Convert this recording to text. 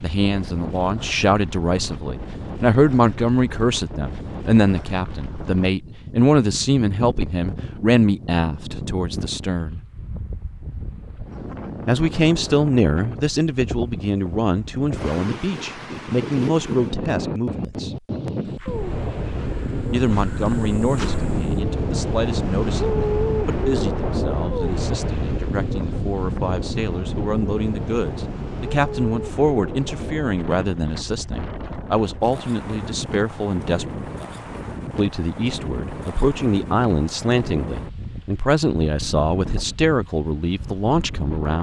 The hands on the launch shouted derisively, and I heard Montgomery curse at them, and then the captain, the mate, and one of the seamen helping him ran me aft towards the stern. As we came still nearer, this individual began to run to and fro on the beach, making the most grotesque movements. Neither Montgomery nor his companion took the slightest notice of me, but busied themselves in assisting and directing the 4 or 5 sailors who were unloading the goods. The captain went forward, interfering rather than assisting. I was alternately despairful and desperate. To the eastward, approaching the island slantingly, and presently I saw with hysterical relief the launch come around